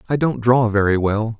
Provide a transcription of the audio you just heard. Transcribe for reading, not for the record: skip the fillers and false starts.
I don't draw very well.